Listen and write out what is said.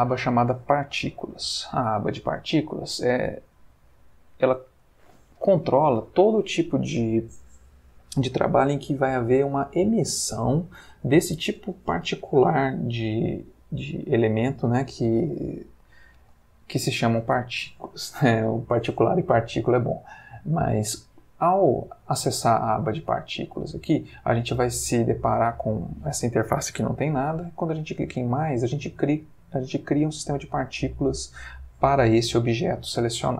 aba chamada partículas. A aba de partículas ela controla todo tipo de trabalho em que vai haver uma emissão desse tipo particular de elemento, né, que se chamam partículas. O particular e partícula é bom, mas ao acessar a aba de partículas aqui, a gente vai se deparar com essa interface que não tem nada. Quando a gente clica em mais, a gente cria um sistema de partículas para esse objeto selecionado.